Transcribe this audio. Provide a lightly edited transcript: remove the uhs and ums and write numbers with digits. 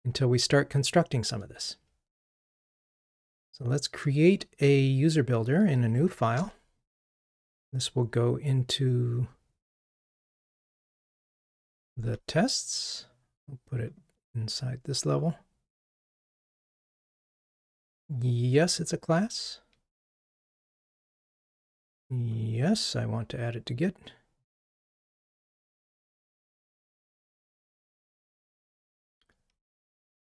until we start constructing some of this. So let's create a user builder in a new file. This will go into the tests. We'll put it inside this level. Yes, it's a class. Yes, I want to add it to Git.